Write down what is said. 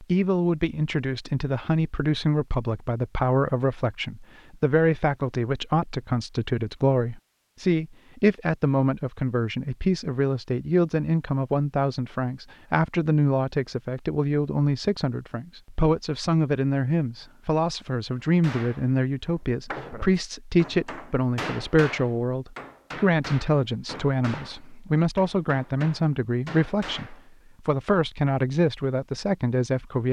Evil would be introduced into the honey-producing republic by the power of reflection, the very faculty which ought to constitute its glory. See, if at the moment of conversion a piece of real estate yields an income of 1,000 francs, after the new law takes effect it will yield only 600 francs. Poets have sung of it in their hymns. Philosophers have dreamed of it in their utopias. Priests teach it, but only for the spiritual world. Grant intelligence to animals. We must also grant them, in some degree, reflection. For the first cannot exist without the second, as F. Cuvier